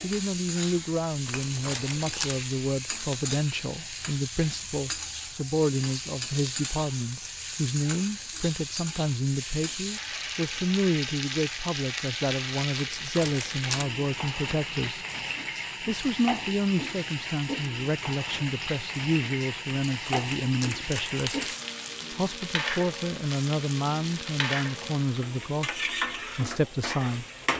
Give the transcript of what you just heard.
He did not even look round when he heard the mutter of the word "providential" from the principal subordinate of his department, whose name, printed sometimes in the papers, was familiar to the great public as that of one of its zealous and hard-working protectors. This was not the only circumstance whose recollection depressed the usual serenity of the eminent specialist. Hospital porter and another man turned down the corners of the cloth and stepped aside.